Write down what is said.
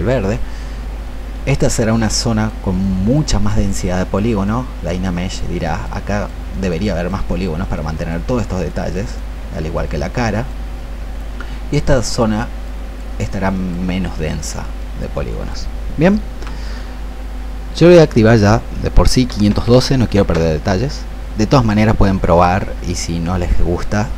verde. Esta será una zona con mucha más densidad de polígonos. Dynamesh dirá, acá debería haber más polígonos para mantener todos estos detalles, al igual que la cara. Y esta zona estará menos densa de polígonos. Bien, yo voy a activar ya de por sí 512, no quiero perder detalles. De todas maneras pueden probar y si no les gusta